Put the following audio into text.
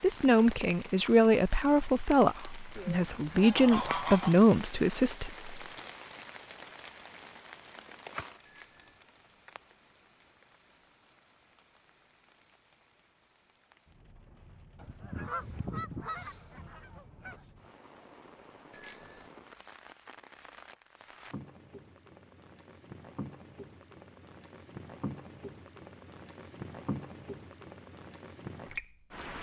This Gnome King is really a powerful fellow and has a legion of gnomes to assist him.